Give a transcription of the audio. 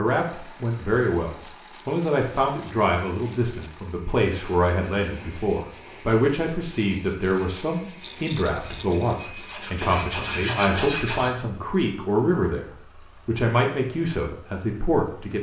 The wrap went very well, only that I found it drive a little distant from the place where I had landed before, by which I perceived that there was some indraft of the water, and consequently I hoped to find some creek or river there, which I might make use of as a port to get